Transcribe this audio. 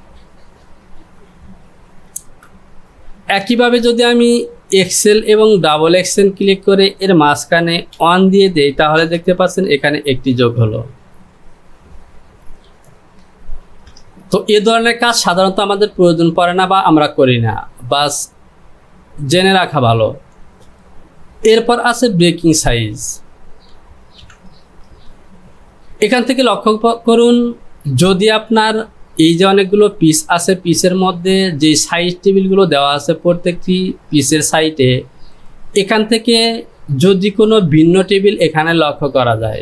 একইভাবে যদি আমি এক্সেল এবং ডাবল এক্সেল ক্লিক করে এর মাঝখানে 1 দিয়ে দেই তাহলে দেখতে পাচ্ছেন এখানে একটি যোগ হলো। তো এই ধরনের কাজ সাধারণত আমাদের প্রয়োজন পড়ে না বা আমরা করি না, বাস জেনে রাখা ভালো। এরপর আছে ব্রেকিং সাইজ। এখান থেকে লক্ষ্য করুন, যদি আপনার এই যে অনেকগুলো পিস আছে, পিসের মধ্যে যে সাইজ টেবিলগুলো দেওয়া আছে প্রত্যেকটি পিসের সাইডে, এখান থেকে যদি কোনো ভিন্ন টেবিল এখানে লক্ষ্য করা যায়